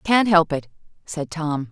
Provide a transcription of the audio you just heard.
"Can't help it," said Tom.